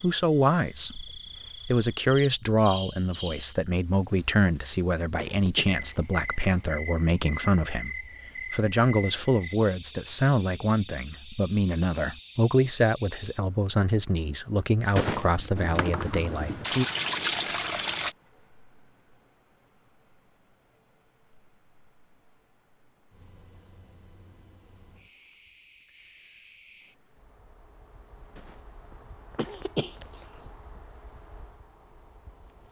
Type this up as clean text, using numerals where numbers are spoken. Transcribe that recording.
Who so wise?" There was a curious drawl in the voice that made Mowgli turn to see whether by any chance the Black Panther were making fun of him, for the jungle is full of words that sound like one thing but mean another. Mowgli sat with his elbows on his knees, looking out across the valley at the daylight.